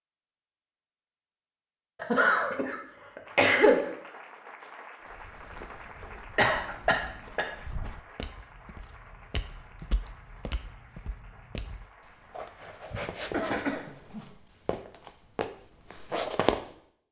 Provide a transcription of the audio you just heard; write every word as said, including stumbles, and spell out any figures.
(no speech)